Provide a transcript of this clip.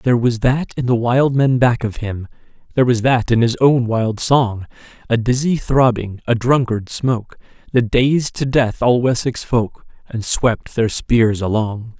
There was that in the wild men back of him. There was that in his own wild song, a dizzy throbbing, a drunkard smoke, that dazed to death all Wessex folk, and swept their spears along.